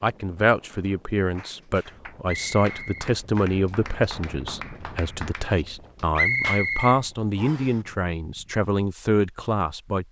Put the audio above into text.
I can vouch for the appearance, but I cite the testimony of the passengers as to the taste. I have passed on the Indian trains travelling third class by